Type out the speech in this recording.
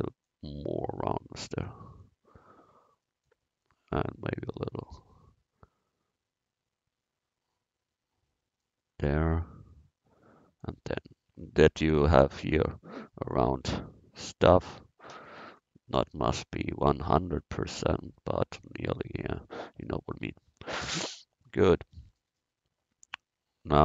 little more roundness there. And maybe a little there. And then that you have here around stuff. Not must be 100%, but nearly, yeah, you know what I mean. Good.